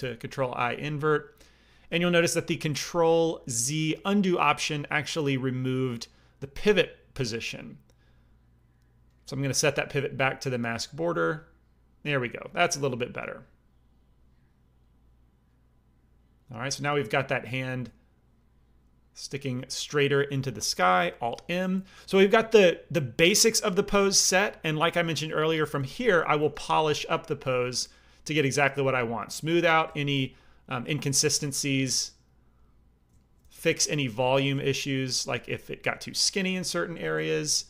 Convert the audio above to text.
to Control I invert. And you'll notice that the Control Z undo option actually removed the pivot position. So I'm going to set that pivot back to the mask border. There we go. That's a little bit better. All right, so now we've got that hand sticking straighter into the sky, Alt-M. So we've got the basics of the pose set, and like I mentioned earlier, from here I will polish up the pose to get exactly what I want. Smooth out any inconsistencies, fix any volume issues, like if it got too skinny in certain areas,